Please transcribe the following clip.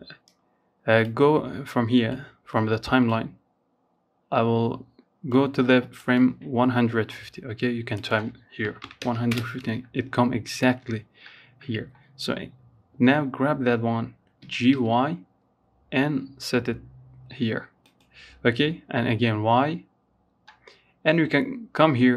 go from here, from the timeline. I will go to the frame 150. Okay, you can type here 150. It come exactly here. So now grab that one, GY, and set it here. Okay, and again Y, and you can come here